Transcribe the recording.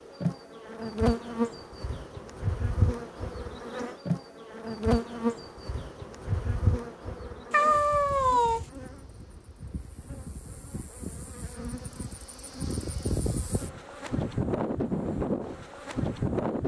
(no speech)